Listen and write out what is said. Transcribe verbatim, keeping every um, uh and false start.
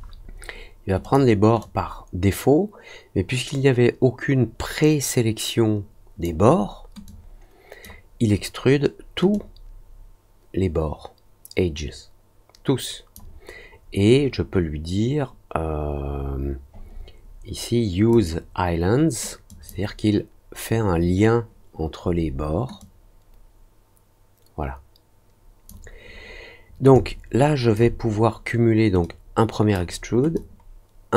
il va prendre les bords par défaut, mais puisqu'il n'y avait aucune présélection des bords, il extrude tous les bords, edges, tous. Et je peux lui dire euh, ici use islands, c'est-à-dire qu'il fait un lien entre les bords. Voilà. Donc là, je vais pouvoir cumuler donc un premier extrude,